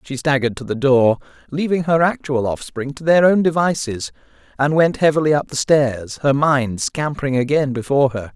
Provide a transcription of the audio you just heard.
She staggered to the door, leaving her actual offspring to their own devices, and went heavily up the stairs, her mind scampering again before her.